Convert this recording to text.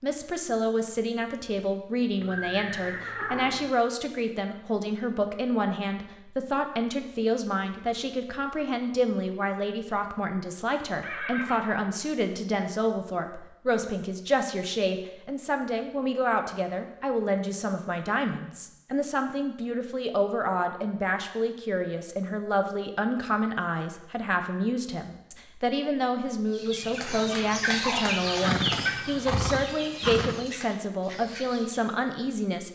Miss Priscilla was sitting at the table reading when they entered, and as she rose to greet them, holding her book in one hand, the thought entered Theo's mind that she could comprehend dimly why Lady Throckmorton disliked her, and thought her unsuited to Denis Oglethorpe. "Rose pink is just your shade, and some day when we go out together I will lend you some of my diamonds." And the something beautifully overawed and bashfully curious in her lovely, uncommon eyes had half amused him, that even though his mood was so prosaic and paternal a one, he was absurdly, vacantly sensible of feeling some uneasiness